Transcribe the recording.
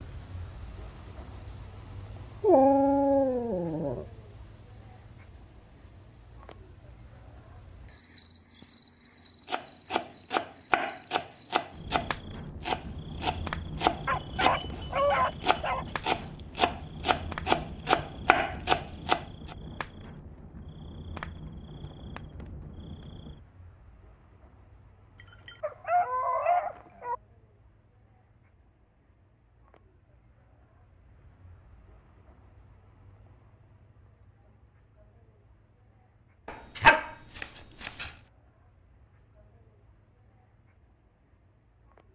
(no speech)